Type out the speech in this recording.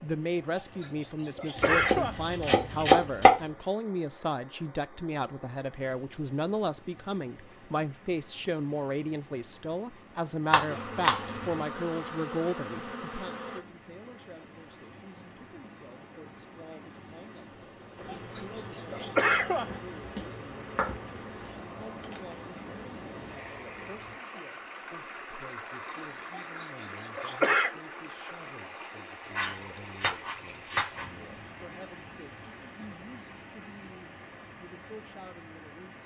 The maid rescued me from this misfortune, finally. However, and calling me aside, she decked me out with a head of hair which was nonetheless becoming. My face shone more radiantly still, as a matter of fact, for my curls were golden. The panic-stricken sailors ran to their stations and took in sail before the squall was upon them. Being pale with rage, my crew were shaking with discomfort. Clumsy walkers barely stood, but at first steer. "This place is full of evil memories, and her strength is shattered," said the Signor Venier. "What is it, Signor?" "For heaven's sake, just a few news to be—" He was still shouting when a wind